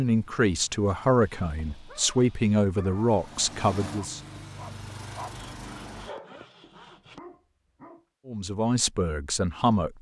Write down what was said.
increased to a hurricane, sweeping over the rocks covered with swarms of icebergs and hummocks.